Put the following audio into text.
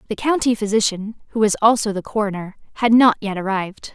The county physician, who was also the coroner, had not yet arrived.